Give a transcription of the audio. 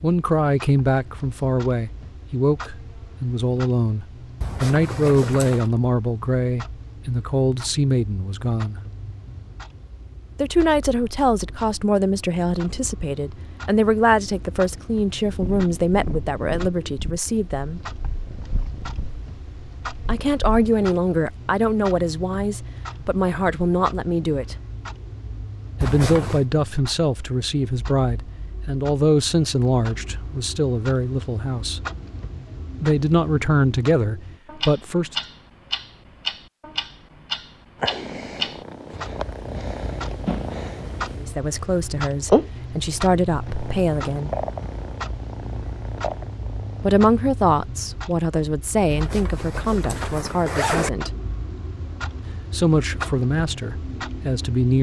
One cry came back from far away. He woke and was all alone. The night robe lay on the marble grey, and the cold sea maiden was gone. Their 2 nights at hotels had cost more than Mr. Hale had anticipated, and they were glad to take the first clean, cheerful rooms they met with that were at liberty to receive them. I can't argue any longer. I don't know what is wise, but my heart will not let me do it. Had been built by Duff himself to receive his bride, and although since enlarged, was still a very little house. They did not return together, but first... that was close to hers, and she started up, pale again. But among her thoughts, what others would say and think of her conduct was hardly present. So much for the master, as to be near